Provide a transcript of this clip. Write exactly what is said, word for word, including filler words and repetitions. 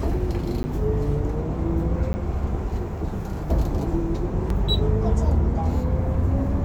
(no speech)